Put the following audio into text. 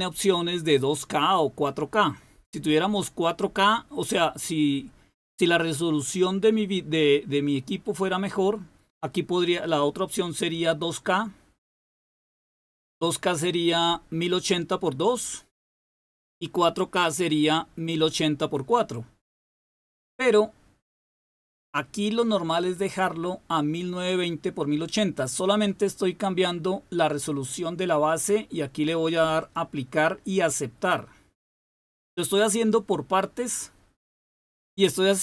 opciones de 2K o 4K. Si tuviéramos 4K, o sea, si la resolución de mi equipo fuera mejor, aquí podría, la otra opción sería 2K. 2K sería 1080 por 2 y 4K sería 1080 por 4. Pero aquí lo normal es dejarlo a 1920 por 1080. Solamente estoy cambiando la resolución de la base y aquí le voy a dar aplicar y aceptar. Lo estoy haciendo por partes y estoy